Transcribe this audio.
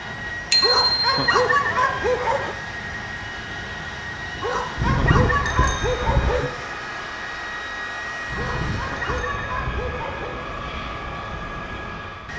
(no speech)